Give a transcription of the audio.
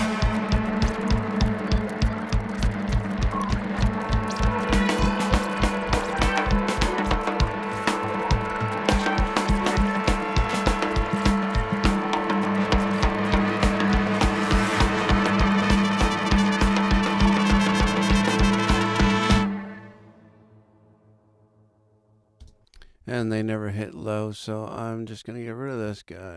And they never hit low, so I'm just going to get rid of this guy.